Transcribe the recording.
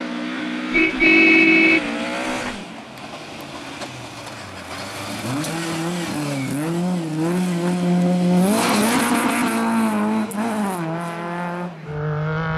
(no speech)